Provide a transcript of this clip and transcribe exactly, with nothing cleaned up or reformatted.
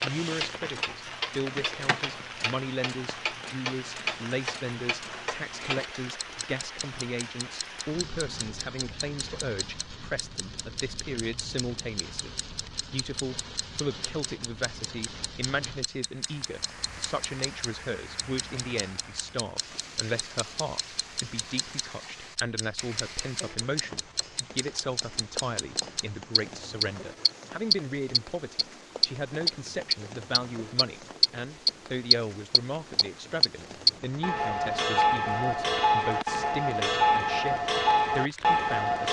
Numerous creditors, bill discounters, moneylenders, jewelers, lace vendors, tax collectors, gas company agents, all persons having claims to urge, pressed them at this period simultaneously. Beautiful, full of Celtic vivacity, imaginative and eager, such a nature as hers would in the end be starved, unless her heart could be deeply touched, and unless all her pent-up emotion could give itself up entirely in the great surrender. Having been reared in poverty, she had no conception of the value of money, and, though the Earl was remarkably extravagant, the new Countess was even more so, and both stimulated and shared. There is to be found a